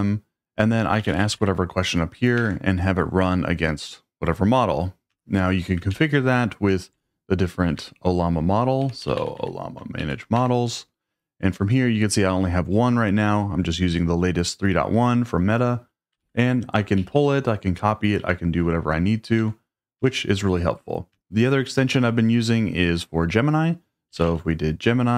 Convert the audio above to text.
And then I can ask whatever question up here and have it run against whatever model. Now you can configure that with the different Ollama model. So Ollama manage models. And from here, you can see I only have one right now. I'm just using the latest 3.1 for Meta, and I can pull it, I can copy it, I can do whatever I need to, which is really helpful. The other extension I've been using is for Gemini. So if we did Gemini,